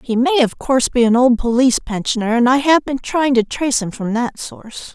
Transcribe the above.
He may of course be an old police pensioner, and I have been trying to trace him from that source.